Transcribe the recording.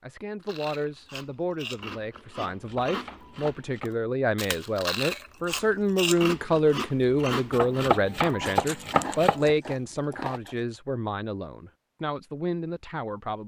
I scanned the waters and the borders of the lake for signs of life. More particularly, I may as well admit, for a certain maroon-colored canoe and a girl in a red tam-o' shanter, but lake and summer cottages were mine alone. Now it's the wind in the tower, probably.